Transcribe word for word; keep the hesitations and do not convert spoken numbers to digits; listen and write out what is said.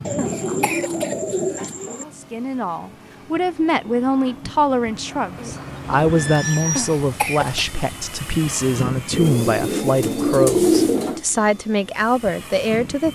Skin and all, would have met with only tolerant shrugs. I was that morsel of flesh pecked to pieces on a tomb by a flight of crows. Decide to make Albert the heir to the